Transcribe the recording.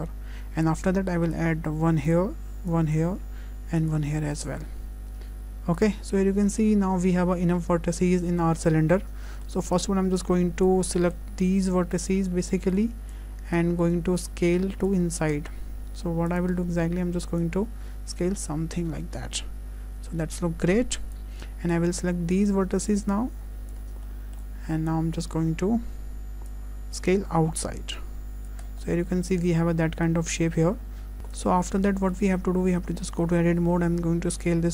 and after that I will add one here and one here as well. Okay, so here you can see now we have enough vertices in our cylinder. So first one, I'm just going to select these vertices basically and going to scale to inside. So what I will do exactly, I'm just going to scale something like that. So that's look great, and I will select these vertices now, and now I'm just going to scale outside. So here you can see we have that kind of shape here. So after that, what we have to do, we have to just go to edit mode. I'm going to scale this